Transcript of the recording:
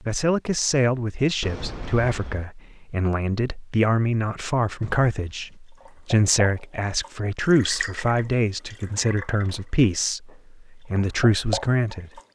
Basilicus sailed with his ships to Africa and landed the army not far from Carthage. Genseric asked for a truce for 5 days to consider terms of peace, and the truce was granted.